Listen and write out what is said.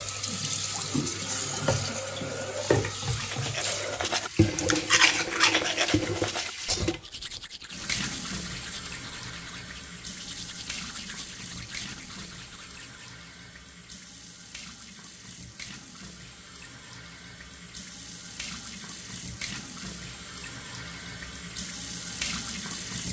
(no speech)